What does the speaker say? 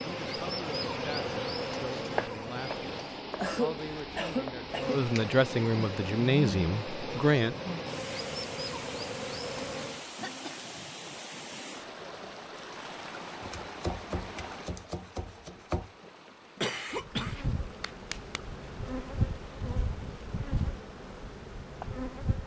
While they were changing their clothes in the dressing room of the gymnasium, Grant